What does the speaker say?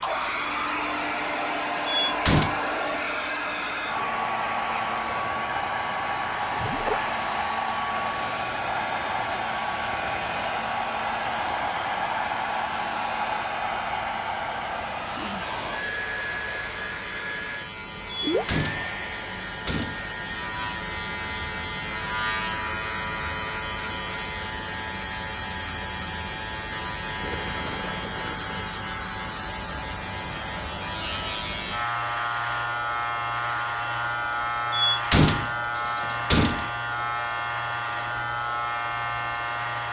(no speech)